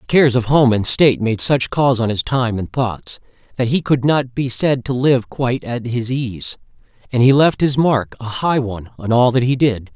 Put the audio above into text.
Cares of home and state made such calls on his time and thoughts that he could not be said to live quite at his ease, and he left his mark, a high one, on all that he did,